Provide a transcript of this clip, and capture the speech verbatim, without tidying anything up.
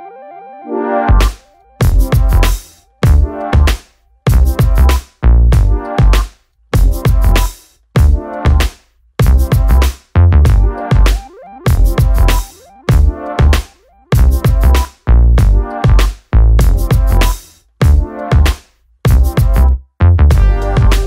(no speech)